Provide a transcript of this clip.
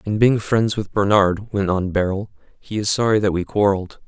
and being friends with Bernard, went on Beryl, he is sorry that we quarreled.